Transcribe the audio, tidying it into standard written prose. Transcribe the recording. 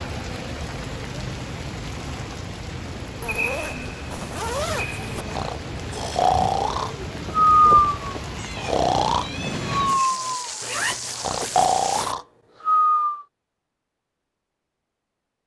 (no speech)